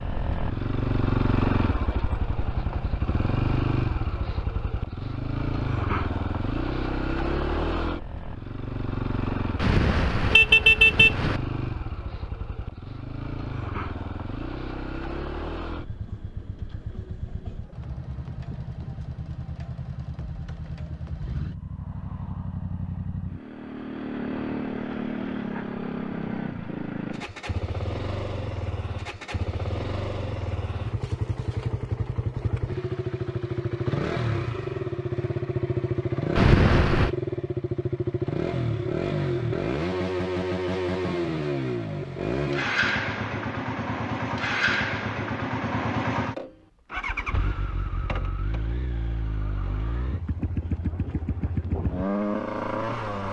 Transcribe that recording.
(no speech)